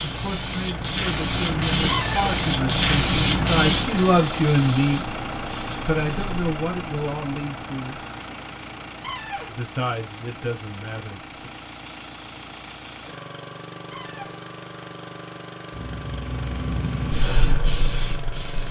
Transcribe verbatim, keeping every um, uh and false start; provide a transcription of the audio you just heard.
Unfortunately, he loves you and me, but I don't know what it will all lead to. Besides, it doesn't matter.